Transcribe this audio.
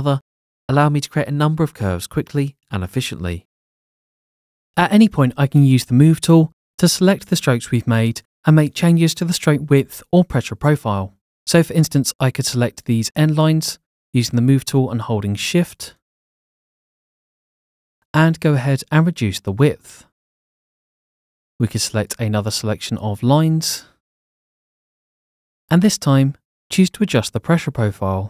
allow me to create a number of curves quickly and efficiently. At any point, I can use the Move tool to select the strokes we've made and make changes to the stroke width or pressure profile. So for instance, I could select these end lines using the Move tool and holding Shift, and go ahead and reduce the width. We could select another selection of lines, and this time choose to adjust the pressure profile.